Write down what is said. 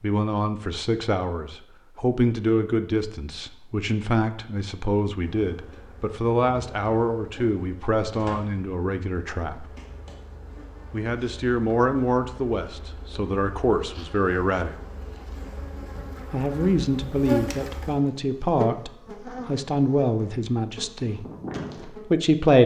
We went on for 6 hours, hoping to do a good distance, which in fact I suppose we did, but for the last hour or two we pressed on into a regular trap. We had to steer more and more to the west, so that our course was very erratic. I have reason to believe that, vanity apart, I stand well with His Majesty, which he played